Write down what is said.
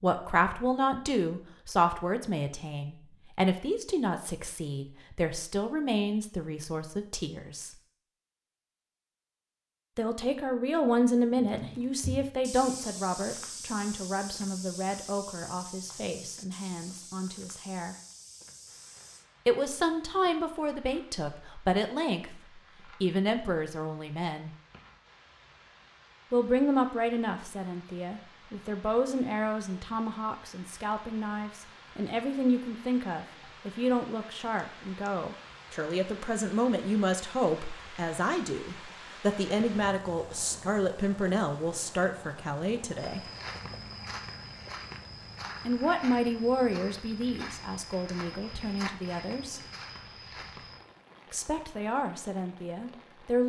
What craft will not do, soft words may attain. And if these do not succeed, there still remains the resource of tears. They'll take our real ones in a minute. You see if they don't, said Robert, trying to rub some of the red ochre off his face and hands onto his hair. It was some time before the bait took, but at length, even emperors are only men. We'll bring them up right enough, said Anthea, with their bows and arrows and tomahawks and scalping knives and everything you can think of, if you don't look sharp and go. Surely at the present moment you must hope, as I do, that the enigmatical Scarlet Pimpernel will start for Calais today. And what mighty warriors be these? Asked Golden Eagle, turning to the others. Expect they are, said Anthea. They're